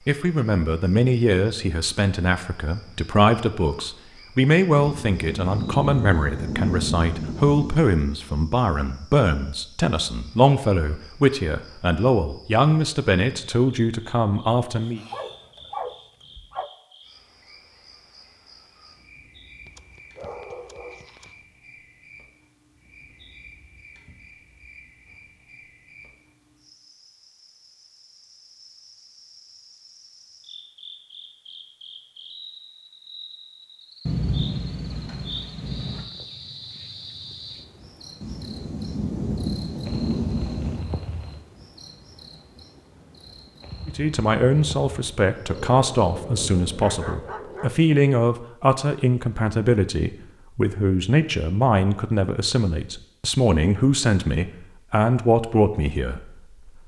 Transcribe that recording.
If we remember the many years he has spent in Africa, deprived of books, we may well think it an uncommon memory that can recite whole poems from Byron, Burns, Tennyson, Longfellow, Whittier, and Lowell. Young Mr. Bennet told you to come after me. To my own self-respect to cast off as soon as possible a feeling of utter incompatibility with whose nature mine could never assimilate. This morning who sent me, and what brought me here?